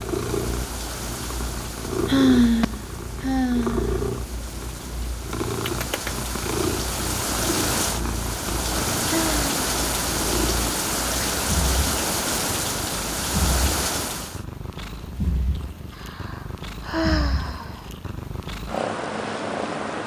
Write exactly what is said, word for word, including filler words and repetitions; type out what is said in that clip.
(no speech)